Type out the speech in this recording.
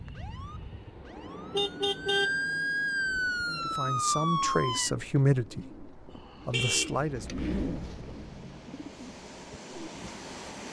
To find some trace of humidity, of the slightest.